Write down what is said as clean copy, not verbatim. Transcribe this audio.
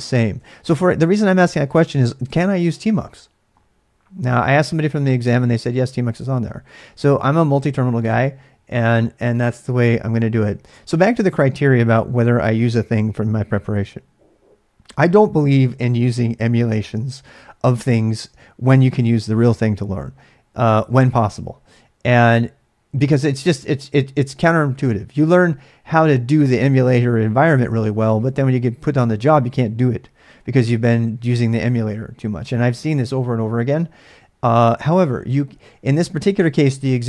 same. So the reason I'm asking that question is, can I use tmux? Now, I asked somebody from the exam and they said, yes, tmux is on there. So I'm a multi-terminal guy, and that's the way I'm going to do it. So back to the criteria about whether I use a thing for my preparation. I don't believe in using emulations of things when you can use the real thing to learn, when possible. And because it's counterintuitive. You learn how to do the emulator environment really well, but then when you get put on the job, you can't do it because you've been using the emulator too much. And I've seen this over and over again. However, in this particular case, the exam